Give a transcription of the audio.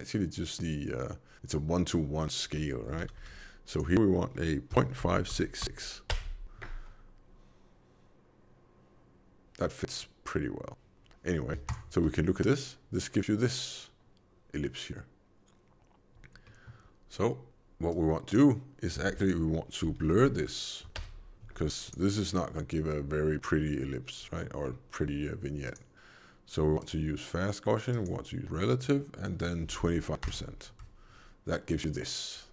It's really just the, it's a 1-to-1 scale, right? So here we want a 0.566. That fits pretty well. Anyway, so we can look at this. This gives you this ellipse here. So what we want to do is actually we want to blur this, because this is not going to give a very pretty ellipse, right? Or pretty vignette. So we want to use fast Gaussian, we want to use relative, and then 25%. That gives you this.